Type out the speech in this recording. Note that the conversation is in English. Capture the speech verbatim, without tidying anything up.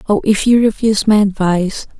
Oh, if you refuse my advice,